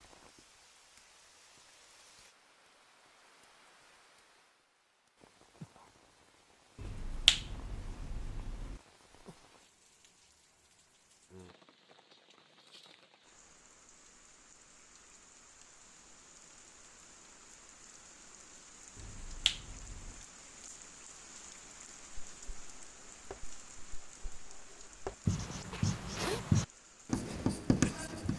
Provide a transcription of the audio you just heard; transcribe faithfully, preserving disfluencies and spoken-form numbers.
(no speech)